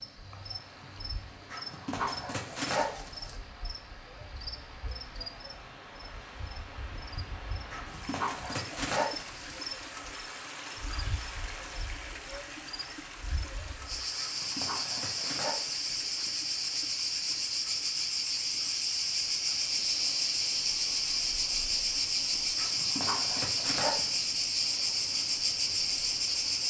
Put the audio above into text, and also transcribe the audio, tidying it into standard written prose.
(no speech)